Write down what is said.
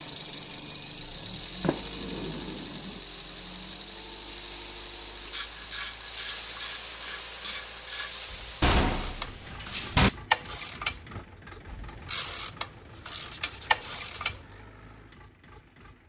(no speech)